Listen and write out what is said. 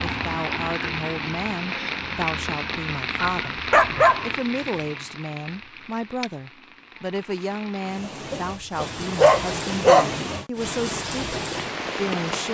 If thou art an old man, thou shalt be my father; if a middle-aged man, my brother; but if a young man, thou shalt be my husband dear." He was so stupid, fearing